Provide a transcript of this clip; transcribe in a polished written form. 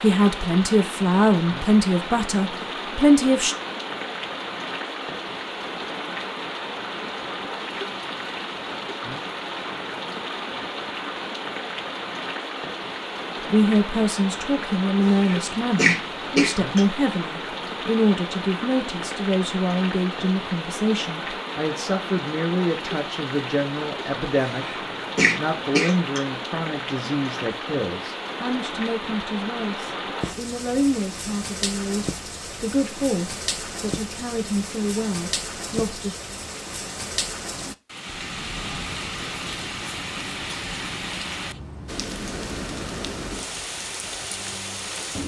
He had plenty of flour and plenty of butter, plenty of We hear persons talking in an earnest manner and step more heavily, in order to give notice to those who are engaged in the conversation. I had suffered merely a touch of the general epidemic, not the lingering chronic disease that kills. And to make matters worse, in the loneliest part of the road, the good horse, that had carried him so well, lost his...